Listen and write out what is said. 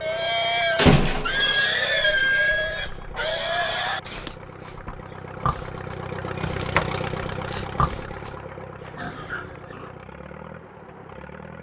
(no speech)